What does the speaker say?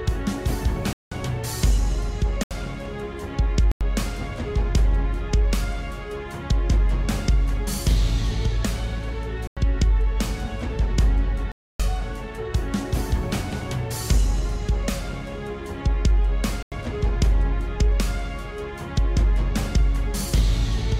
(no speech)